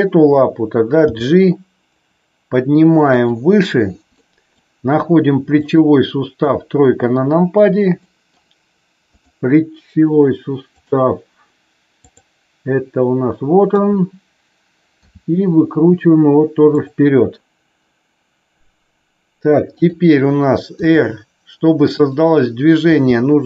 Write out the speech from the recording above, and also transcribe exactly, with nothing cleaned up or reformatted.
эту лапу тогда G поднимаем выше, находим плечевой сустав, тройка на нампаде, плечевой сустав, это у нас вот он, и выкручиваем его тоже вперед. Так, теперь у нас R, чтобы создалось движение, нужно